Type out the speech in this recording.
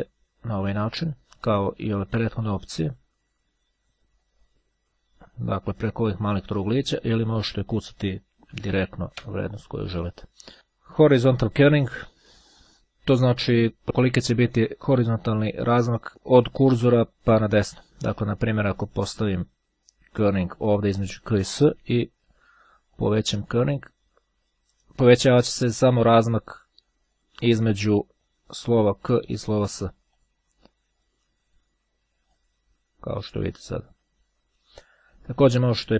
na ovaj način, kao i ove prethodne opcije. Dakle, preko ovih malih trouglića, ili možete kucati direktno vrednost koju želite. Horizontal kerning, to znači koliki će biti horizontalni razmak od kurzora pa na desno. Dakle, na primjer, ako postavim kerning ovdje između K i S i povećam kerning, povećavat će se samo razmak između slova K i slova S. Kao što vidite sada. Također možete